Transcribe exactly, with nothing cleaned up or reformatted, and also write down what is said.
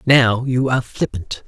Now you are flippant.